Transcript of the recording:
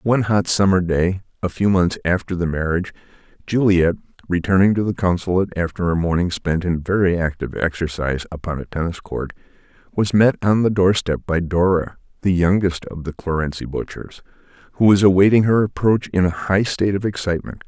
One hot summer day, a few months after the marriage, Juliet, returning to the consulate after a morning spent in very active exercise upon a tennis court, was met on the doorstep by Dora, the youngest of the Clarency butchers, who was awaiting her approach in a high state of excitement.